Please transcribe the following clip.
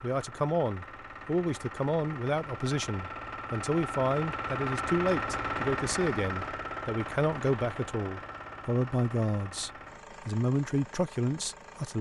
We are to come on, always to come on without opposition, until we find that it is too late to go to sea again, that we cannot go back at all. Followed by guards. There's a momentary truculence